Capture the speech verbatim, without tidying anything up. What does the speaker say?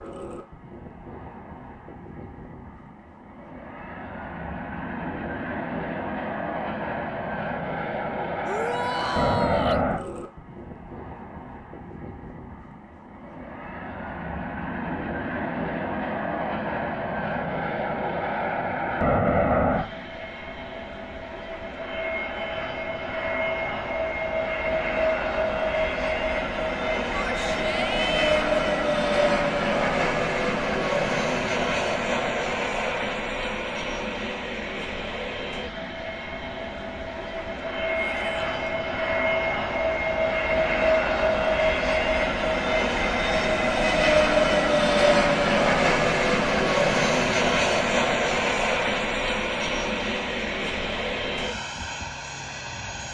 (no speech)